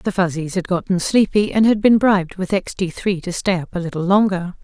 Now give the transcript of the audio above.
The Fuzzies had gotten sleepy and had been bribed with XD3 to stay up a little longer.